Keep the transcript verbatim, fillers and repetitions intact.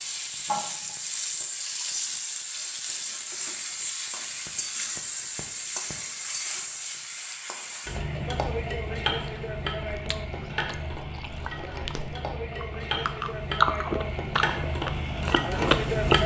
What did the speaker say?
(no speech)